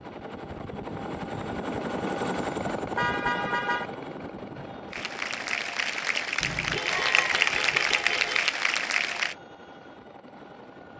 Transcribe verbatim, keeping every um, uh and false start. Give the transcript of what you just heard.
(no speech)